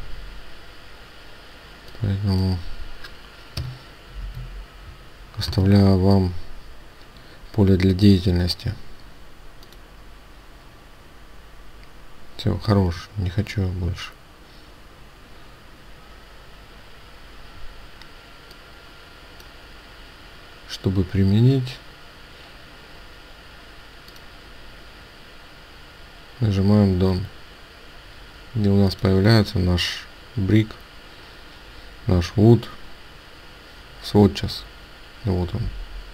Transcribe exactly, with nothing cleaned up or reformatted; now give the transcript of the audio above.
Поэтому оставляю вам поле для деятельности. Все, хорош, не хочу больше. Чтобы применить, нажимаем Done. И у нас появляется наш брик, наш wood swatches. Вот он.